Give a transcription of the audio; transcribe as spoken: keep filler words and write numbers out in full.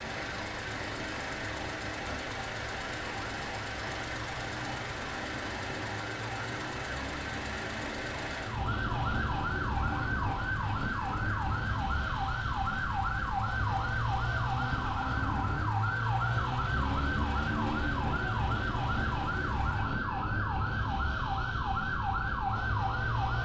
(no speech)